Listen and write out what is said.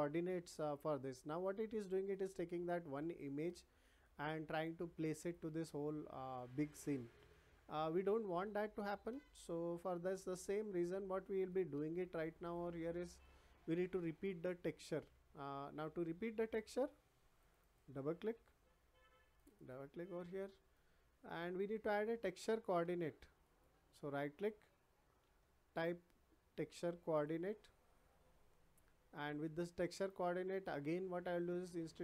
coordinates for this. Now what it is doing, it is taking that one image and trying to place it to this whole big scene. We don't want that to happen. So for this, the same reason what we will be doing it right now over here is we need to repeat the texture. Now to repeat the texture, double click over here, and we need to add a texture coordinate. So right click, type texture coordinate, and with this texture coordinate, again what I will do is, instead